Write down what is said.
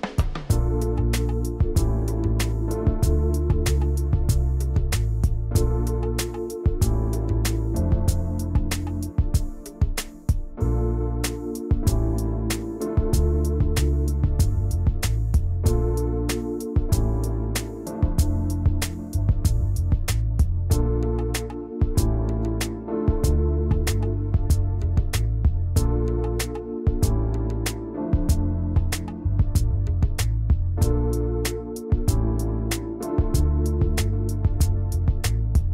(no speech)